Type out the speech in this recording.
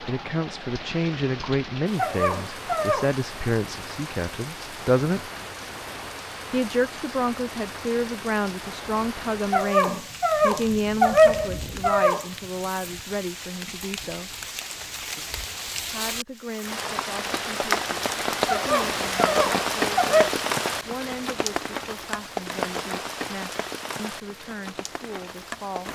It accounts for the change in a great many things, the sad disappearance of sea captains, doesn't it? He had jerked the bronco's head clear of the ground with a strong tug on the reins, making the animal helpless to rise until the lad was ready for him to do so. Tad, with a grin, stepped off the one end of which was still fastened around the beast's neck, and to return to school this fall.